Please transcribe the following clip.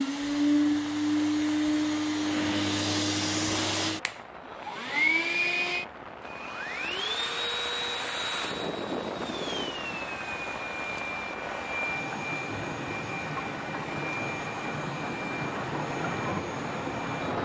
(no speech)